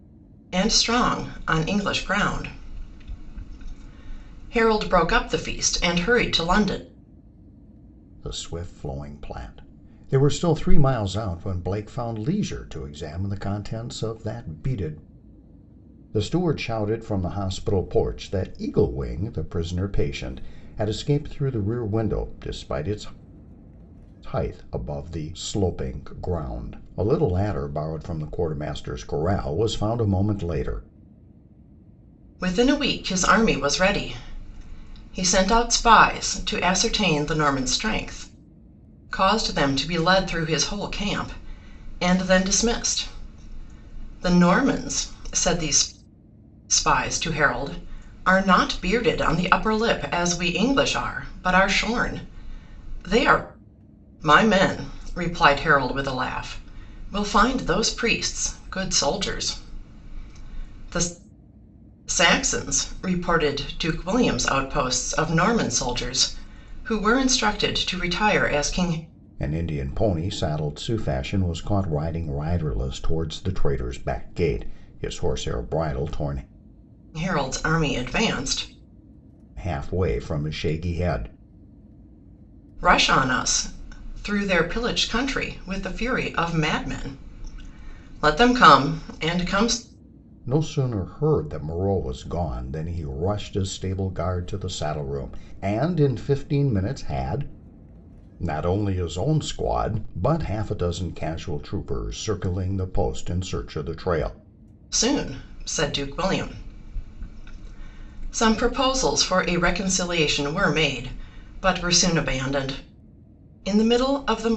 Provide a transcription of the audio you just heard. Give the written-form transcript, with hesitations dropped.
and strong on English ground. Harold broke up the feast and hurried to London. The swift-flowing Platte. They were still 3 miles out when Blake found leisure to examine the contents of that beaded. The steward shouted from the hospital porch that Eagle Wing, the prisoner patient, had escaped through the rear window, despite its height above the sloping ground. A little ladder borrowed from the quartermaster's corral was found a moment later. Within a week his army was ready. He sent out spies to ascertain the Norman strength, caused them to be led through his whole camp, and then dismissed. The Normans, said these spies to Harold, are not bearded on the upper lip as we English are, but are shorn. They are my men, replied Harold with a laugh, will find those priests good soldiers. The Saxons reported Duke William's outposts of Norman soldiers, who were instructed to retire as King. An Indian pony, saddled Sioux fashion, was caught riding riderless towards the trader's back gate, his horsehair bridle torn. Harold's army advanced halfway from his shaggy head. Rush on us through their pillaged country with the fury of madmen. Let them come, and come. No sooner heard that Moreau was gone than he rushed his stable guard to the saddle room, and in 15 minutes had not only his own squad, but 6 casual troopers circling the post in search of the trail. Soon, said Duke William. Some proposals for a reconciliation were made, but were soon abandoned. In the middle of the